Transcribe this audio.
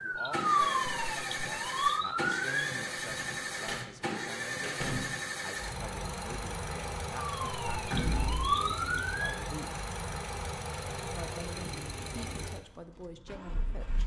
By the boys generally felt